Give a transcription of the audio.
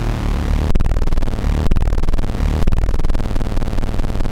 (no speech)